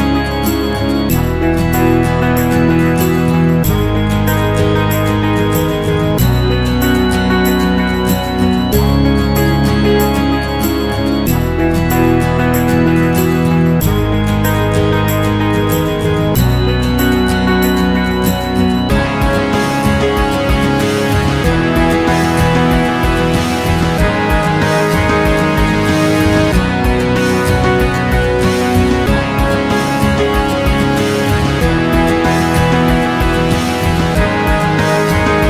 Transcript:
(no speech)